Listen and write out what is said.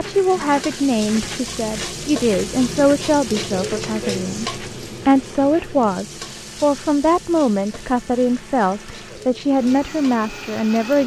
"She will have it named," she said. "It is, and so it shall be so for Catherine." And so it was, for from that moment Catherine felt that she had met her master and never